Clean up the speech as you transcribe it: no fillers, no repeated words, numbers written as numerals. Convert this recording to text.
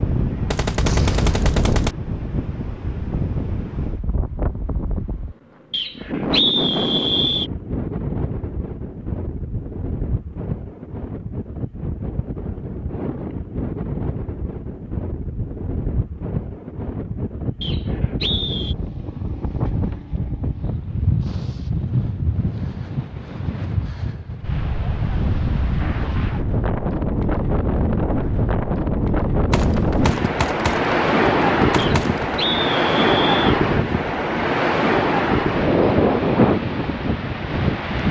(no speech)